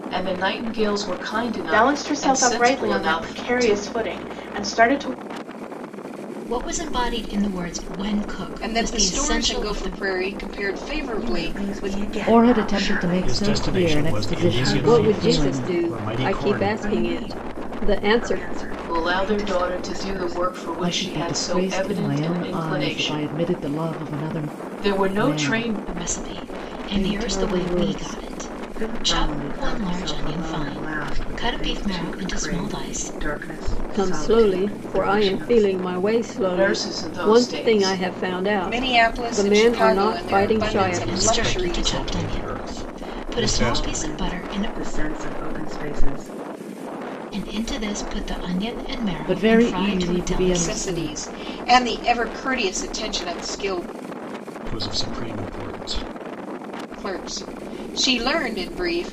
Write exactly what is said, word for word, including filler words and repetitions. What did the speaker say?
and the nightingales were kind enough balanced herself uprightly on that precarious footing, and started to... What was embodied in the words, when cook, and that the storage in Gopher Prairie compared favorably with... Or had attempted to make sense clear an exposition. What would Jesus do? I keep asking it. The answer. To allow their daughter to do the work for which she had so evident an inclination. I admitted the love of another There were no trained... The recipe. And here's the way we got it. Chop one large onion fine. Cut a beef marrow into small dice. Come slowly, for I am feeling my way slowly. One thing I have found out. The men are not fighting shy of it. Stir into chopped onion. Put a small piece of butter in a... And into this put the onion and marrow. But very and easy to be necessities and the ever courteous attention of the skilled was of supreme importance. Clerks. She learned, in brief,